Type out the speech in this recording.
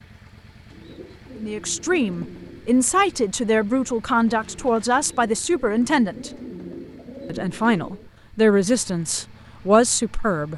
In the extreme, incited to their brutal conduct towards us by the superintendent. And final, their resistance was superb.